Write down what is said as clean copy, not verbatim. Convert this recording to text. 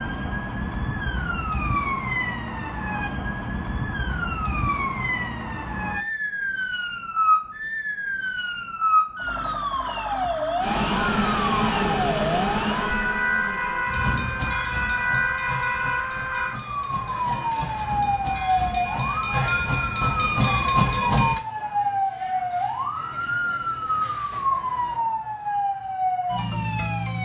(no speech)